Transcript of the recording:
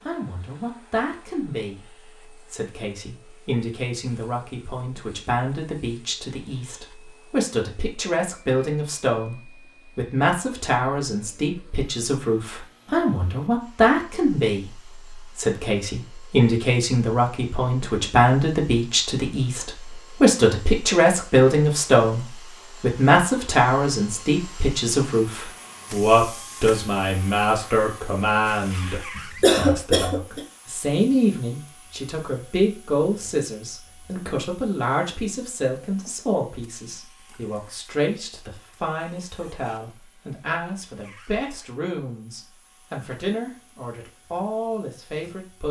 I wonder what that can be, said Katy, indicating the rocky point which bounded the beach to the east, where stood a picturesque building of stone, with massive towers and steep pitches of roof. I wonder what that can be, said Katy, indicating the rocky point which bounded the beach to the east, where stood a picturesque building of stone, with massive towers and steep pitches of roof. What does my master command? asked the dog. The same evening, she took her big gold scissors and cut up a large piece of silk into small pieces. He walked straight to the finest hotel and asked for the best rooms, and for dinner ordered all his favourite puddings.